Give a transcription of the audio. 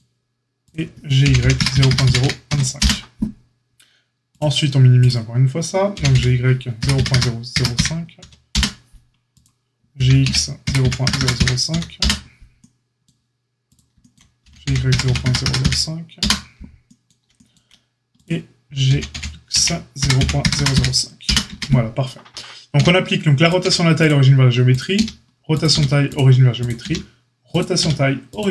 et GY 0.025. Ensuite, on minimise encore une fois ça. Donc GY 0.005. GX 0.005. GY 0.005. Et GX 0.005. Voilà, parfait. Donc on applique donc la rotation de la taille, origine vers la géométrie, rotation de taille, origine vers la géométrie, rotation taille, origine